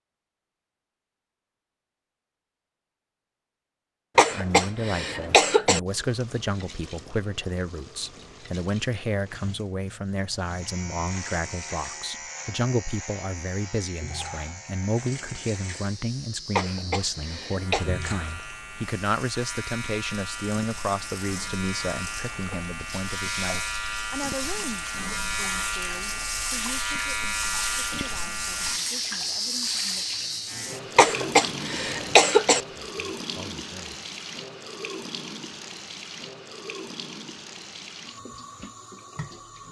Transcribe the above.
Unknown delightful, and the whiskers of the jungle people quiver to their roots, and the winter hair comes away from their sides in long, draggled locks. The jungle people are very busy in the spring, and Mowgli could hear them grunting and screaming and whistling according to their kind. He could not resist the temptation of stealing across the reeds to Misa and pricking him with the point of his knife. Another room, exclaimed Staley, his newspaper interest quickly aroused by the position of evidence and mystery.